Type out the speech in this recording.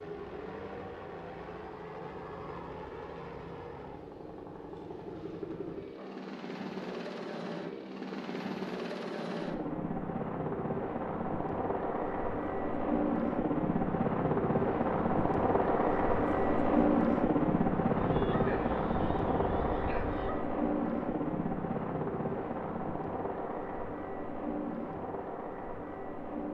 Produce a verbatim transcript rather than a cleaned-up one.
(no speech)